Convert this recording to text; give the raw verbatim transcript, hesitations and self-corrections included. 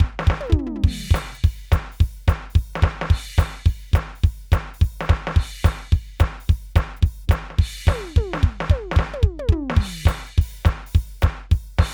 (no speech)